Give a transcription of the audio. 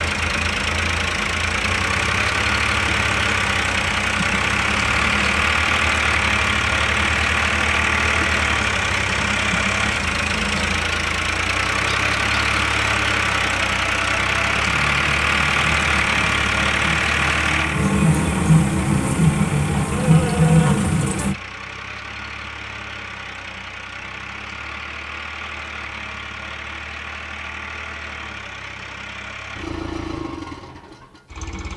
(no speech)